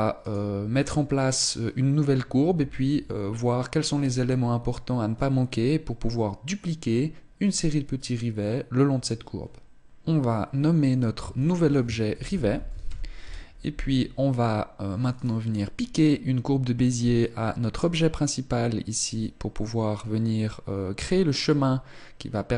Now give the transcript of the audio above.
mettre en place une nouvelle courbe et puis voir quels sont les éléments importants à ne pas manquer pour pouvoir dupliquer une série de petits rivets le long de cette courbe. On va nommer notre nouvel objet rivet et puis on va maintenant venir piquer une courbe de Bézier à notre objet principal ici pour pouvoir venir créer le chemin qui va permettre